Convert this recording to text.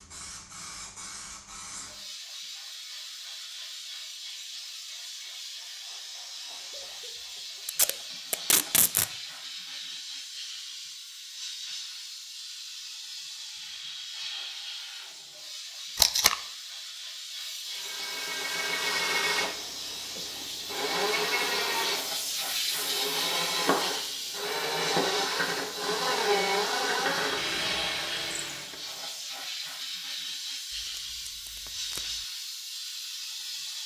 (no speech)